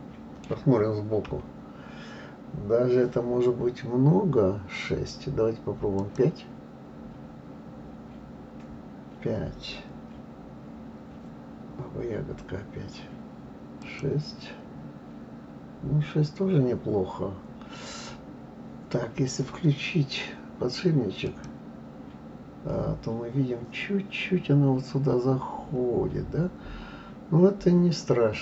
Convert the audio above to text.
Посмотрим сбоку. Даже это может быть много. 6. Давайте попробуем 5. 5. Баба Ягодка опять. 6. Ну, 6 тоже неплохо. Так, если включить подшипничек, то мы видим, чуть-чуть она вот сюда заходит, да? Но это не страшно.